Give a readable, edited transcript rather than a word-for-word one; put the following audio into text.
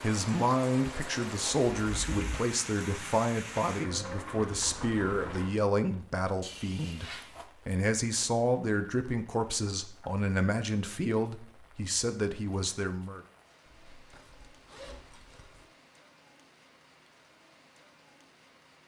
His mind pictured the soldiers who would place their defiant bodies before the spear of the yelling battle fiend. And as he saw their dripping corpses on an imagined field, he said that he was their murderer.